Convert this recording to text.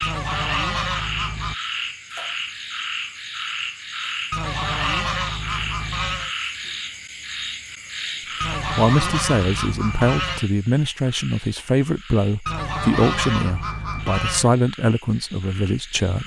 While Mr. Sayers is impelled to the administration of his favourite blow, the auctioneer, by the silent eloquence of a village church.